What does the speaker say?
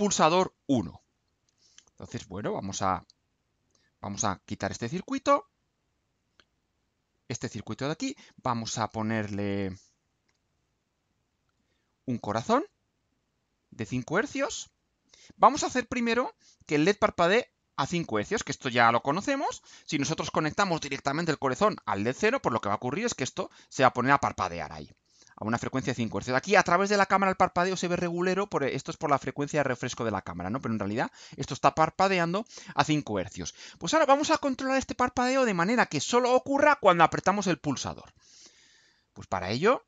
pulsador 1. Entonces, bueno, vamos a quitar este circuito de aquí. Vamos a ponerle un corazón de 5 Hz. Vamos a hacer primero que el LED parpadee a 5 Hz, que esto ya lo conocemos. Si nosotros conectamos directamente el corazón al LED 0, pues lo que va a ocurrir es que esto se va a poner a parpadear ahí, a una frecuencia de 5 Hz. Aquí a través de la cámara el parpadeo se ve regulero, esto es por la frecuencia de refresco de la cámara, ¿no? Pero en realidad esto está parpadeando a 5 Hz. Pues ahora vamos a controlar este parpadeo de manera que solo ocurra cuando apretamos el pulsador. Pues para ello